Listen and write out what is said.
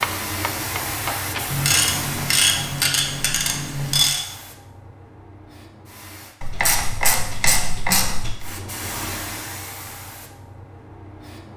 (no speech)